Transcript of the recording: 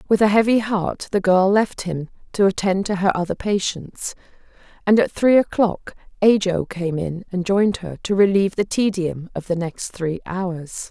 With a heavy heart, the girl left him to attend to her other patients, and at 3 o'clock, Ajo came in and joined her to relieve the tedium of the next 3 hours.